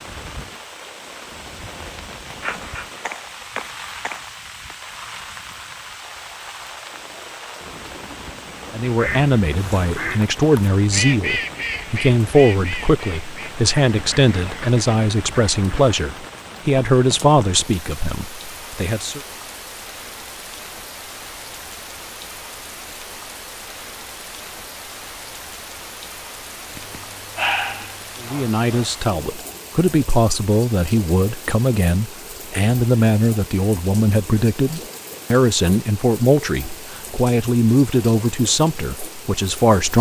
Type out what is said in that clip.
And they were animated by an extraordinary zeal. He came forward quickly, his hand extended and his eyes expressing pleasure. He had heard his father speak of him. They had Leonidas Talbot. Could it be possible that he would come again, and in the manner that the old woman had predicted? Harrison in Fort Moultrie quietly moved it over to Sumter, which is far stronger.